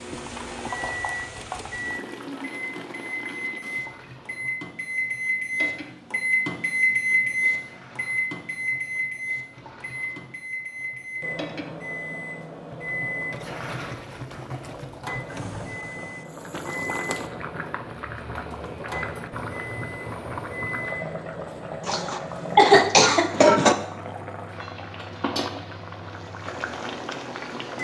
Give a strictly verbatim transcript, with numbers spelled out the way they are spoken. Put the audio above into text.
(no speech)